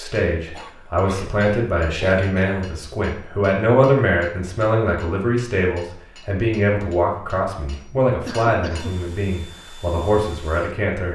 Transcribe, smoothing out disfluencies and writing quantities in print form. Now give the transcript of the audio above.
Stage. I was supplanted by a shabby man with a squint, who had no other merit than smelling like a livery stables and being able to walk across me, more like a fly than a human being, while the horses were at a canter.